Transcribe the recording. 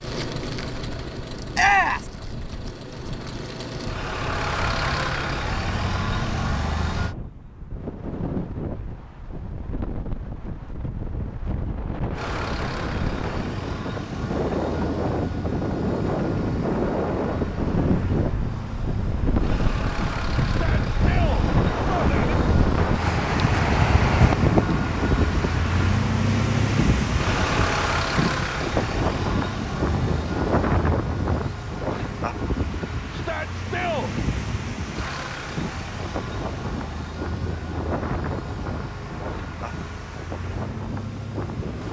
Ass!